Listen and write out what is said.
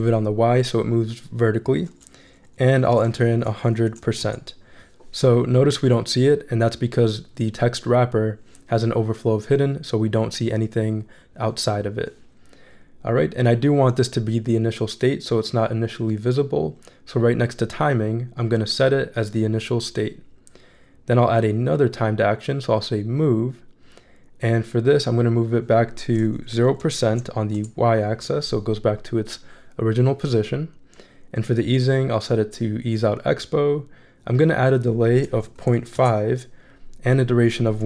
Move it on the Y so it moves vertically, and I'll enter in 100%. So notice we don't see it, and that's because the text wrapper has an overflow of hidden, so we don't see anything outside of it. All right, and I do want this to be the initial state, so it's not initially visible. So right next to timing, I'm going to set it as the initial state. Then I'll add another timed action, so I'll say move. And for this, I'm going to move it back to 0% on the y-axis, so it goes back to its original position. And for the easing, I'll set it to ease out expo. I'm going to add a delay of 0.5 and a duration of